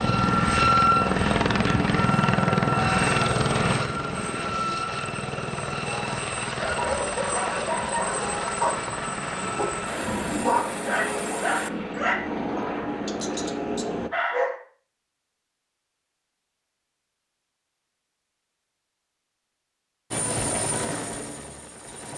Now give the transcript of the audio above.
(no speech)